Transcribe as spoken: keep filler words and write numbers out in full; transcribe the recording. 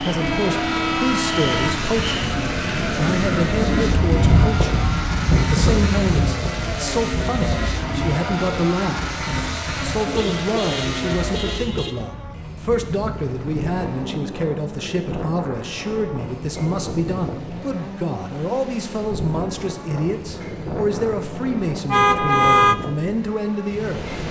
Because of course his skill is coaching, and I have been headed towards coaching. At the same time, it's so funny. She hadn't got the laugh. So full of love, and she wasn't to think of love. The first doctor that we had when she was carried off the ship at Havre assured me that this must be done. Good God, are all these fellows monstrous idiots? Or is there a Freemasonry between all of them from end to end of the earth?